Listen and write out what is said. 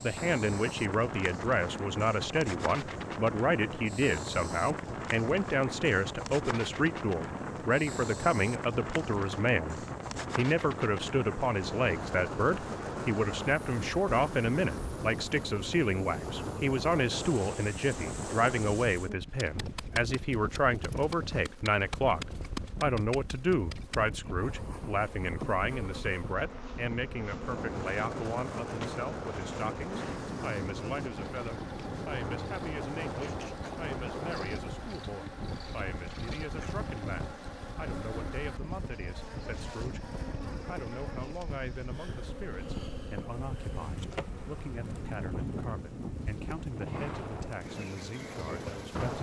The hand in which he wrote the address was not a steady one, but write it he did somehow, and went downstairs to open the street door, ready for the coming of the poulterer's man. He never could have stood upon his legs, that bird. He would have snapped him short off in a minute, like sticks of sealing wax. He was on his stool in a jiffy, driving away with his pen, as if he were trying to overtake 9 o'clock. "I don't know what to do," cried Scrooge, laughing and crying in the same breath, and making a perfect Laocoon of himself with his stockings. "I am as light as a feather. I am as happy as an inkling. I am as merry as a schoolboy. I am as giddy as a drunken man. I don't know what day of the month it is," said Scrooge. "I don't know how long I have been among the spirits," and unoccupied, looking at the pattern of the carpet, and counting the heads of the tacks in the zinc jar that was fastened